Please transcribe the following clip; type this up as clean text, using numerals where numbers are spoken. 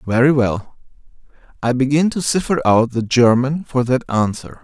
Very well. I begin to cipher out the German for that answer.